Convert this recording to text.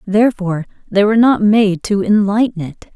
Therefore, they were not made to enlighten it.